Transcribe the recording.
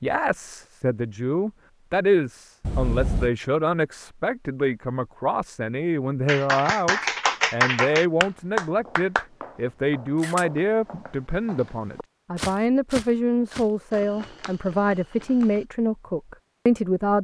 "Yes," said the Jew. "That is, unless they should unexpectedly come across any when they are out, and they won't neglect it. If they do, my dear, depend upon it." I buy in the provisions wholesale, and provide a fitting matron or cook, acquainted with our